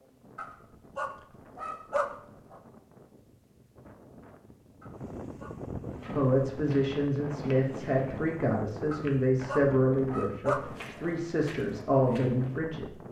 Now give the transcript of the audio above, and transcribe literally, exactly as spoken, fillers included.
Poets, physicians, and smiths had three goddesses whom they severally worshipped, three sisters, all named Bridget.